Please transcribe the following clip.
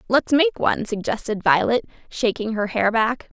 "Let's make one," suggested Violet, shaking her hair back.